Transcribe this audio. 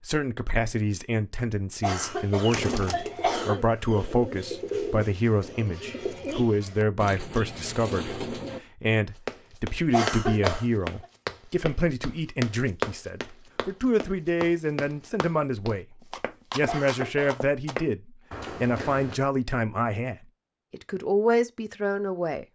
Certain capacities and tendencies in the worshipper are brought to a focus by the hero's image, who is thereby first discovered and deputed to be a hero. "Give him plenty to eat and drink," he said, "for 2 or 3 days, and then send him on his way." Yes, Master Sheriff, that he did, and a fine jolly time I had. It could always be thrown away.